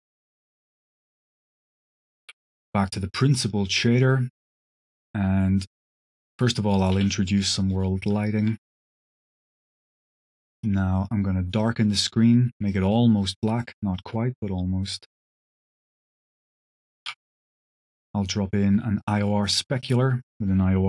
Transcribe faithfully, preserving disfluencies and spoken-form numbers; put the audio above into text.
back to the principled shader. And first of all, I'll introduce some world lighting. Now I'm going to darken the screen, make it almost black, not quite, but almost. I'll drop in an I O R specular with an I O